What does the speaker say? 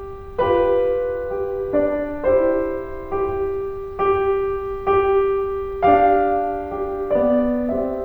(no speech)